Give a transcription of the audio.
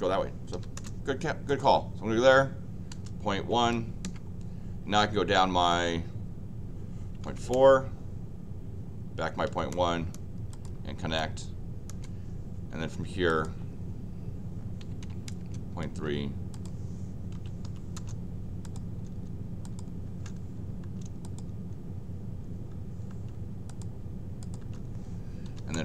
go that way. So good call. So I'm going to go there, 0.1. Now I can go down my 0.4, back my 0.1, and connect. And then from here, 0.3.